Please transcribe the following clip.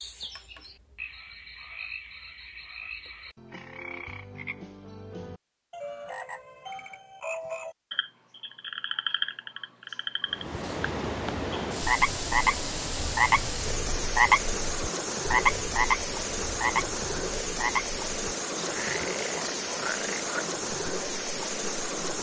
(no speech)